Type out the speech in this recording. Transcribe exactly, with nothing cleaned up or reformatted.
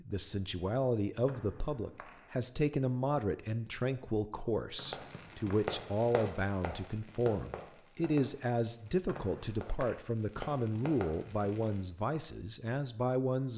The sensuality of the public has taken a moderate and tranquil course, to which all are bound to conform. It is as difficult to depart from the common rule by one's vices as by one's